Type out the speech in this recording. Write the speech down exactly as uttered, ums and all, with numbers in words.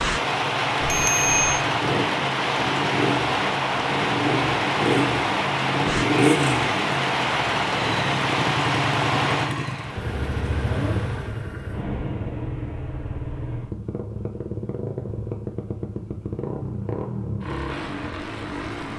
(no speech)